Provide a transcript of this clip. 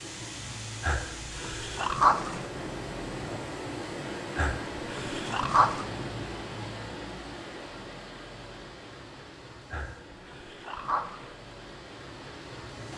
(no speech)